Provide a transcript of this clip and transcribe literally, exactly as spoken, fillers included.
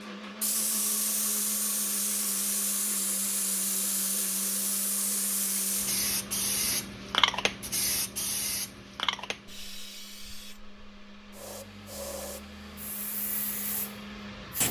(no speech)